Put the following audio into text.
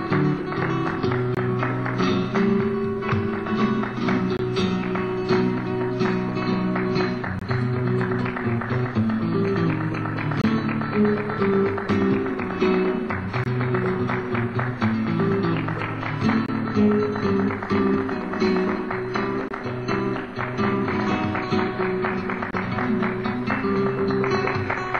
(no speech)